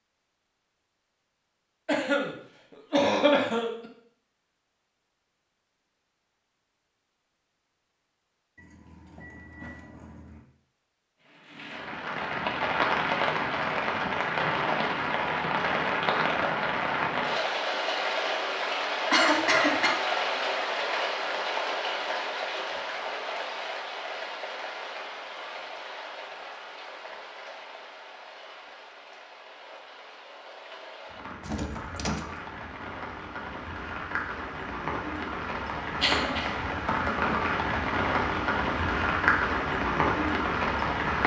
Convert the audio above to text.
(no speech)